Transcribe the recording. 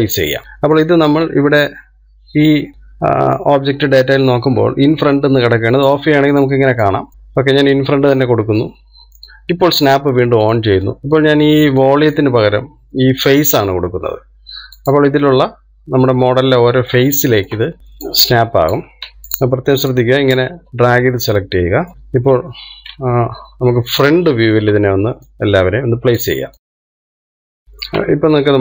ചെയ്യാം. അപ്പോൾ ഇത് നമ്മൾ ഇവിടെ ഈ ഓബ്ജക്റ്റ് ഡാറ്റയിൽ നോക്കുമ്പോൾ ഇൻ ഫ്രണ്ട് എന്ന് കിടക്കുകയാണ്. ഇത് ഓഫ് ചെയ്യുകയാണെങ്കിൽ നമുക്കിങ്ങനെ കാണാം. ഓക്കെ, ഞാൻ ഇൻ ഫ്രണ്ട് തന്നെ കൊടുക്കുന്നു. ഇപ്പോൾ സ്നാപ്പ് വീണ്ടും ഓൺ ചെയ്യുന്നു. ഇപ്പോൾ ഞാൻ ഈ വോളിയത്തിന് പകരം ഈ ഫേസ് ആണ് കൊടുക്കുന്നത്. അപ്പോൾ ഇതിലുള്ള നമ്മുടെ മോഡലിലെ ഓരോ ഫേസിലേക്ക് ഇത് സ്നാപ്പ് ആകും. പ്രത്യേകം ശ്രദ്ധിക്കുക, ഇങ്ങനെ ഡ്രാഗ് ചെയ്ത് സെലക്ട് ചെയ്യുക. ഇപ്പോൾ നമുക്ക് ഫ്രണ്ട് വ്യൂവിൽ ഇതിനെ എല്ലാവരെയും ഒന്ന് പ്ലേസ് ചെയ്യാം. ഇപ്പം നിങ്ങൾക്ക്